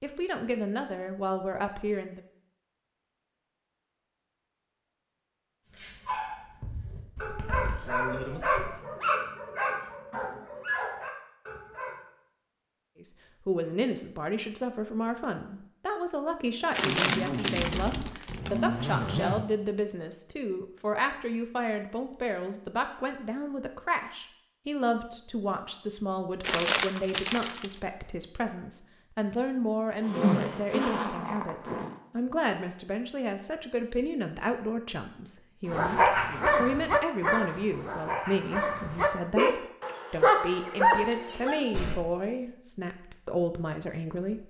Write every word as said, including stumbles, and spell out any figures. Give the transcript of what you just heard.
If we don't get another while we're up here in the... who was an innocent party should suffer from our fun. That was a lucky shot you did yesterday, Bluff. The buckshot shell did the business, too, for after you fired both barrels, the buck went down with a crash. He loved to watch the small wood folk when they did not suspect his presence, and learn more and more of their interesting habits. I'm glad Mister Benchley has such a good opinion of the outdoor chums, he remarked, for he meant every one of you as well as me when he said that. Don't be impudent to me, boy, snapped the old miser angrily.